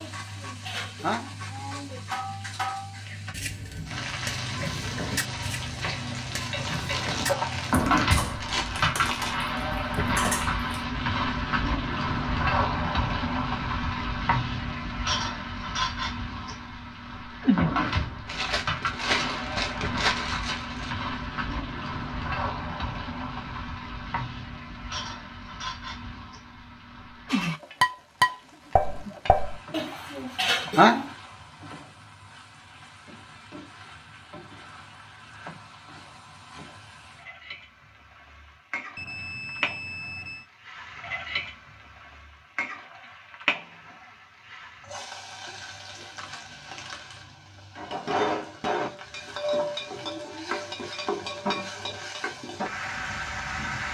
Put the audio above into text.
Ha? Hah?